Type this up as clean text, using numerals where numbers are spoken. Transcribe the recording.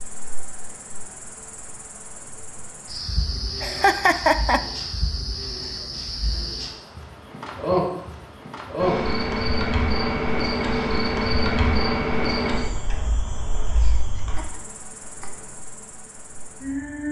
(no speech)